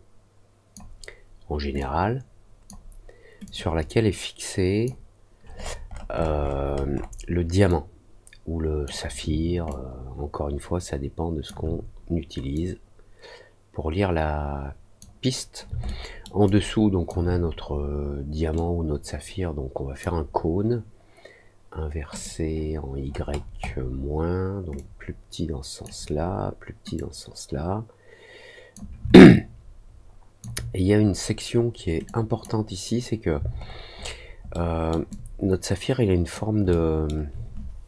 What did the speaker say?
en général, sur laquelle est fixé le diamant ou le saphir. Encore une fois, ça dépend de ce qu'on utilise pour lire la piste. En dessous, donc on a notre diamant ou notre saphir, donc on va faire un cône inversé en Y-, donc plus petit dans ce sens-là, plus petit dans ce sens-là. Et il y a une section qui est importante ici, c'est que notre saphir, il a une forme de